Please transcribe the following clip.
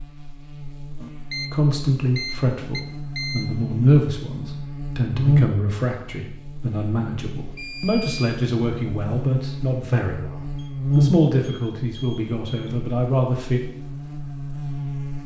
constantly fretful, and the more nervous ones tend to become refractory and unmanageable. Motor sledges are working well, but not very well. The small difficulties will be got over, but I'd rather fit